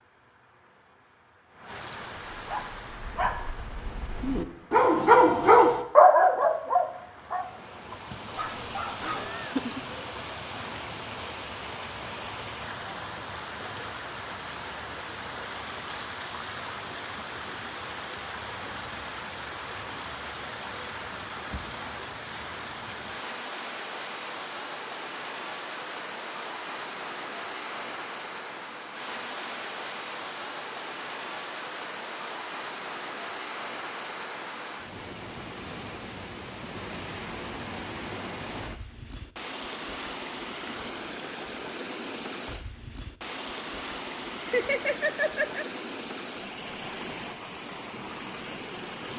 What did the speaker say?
(no speech)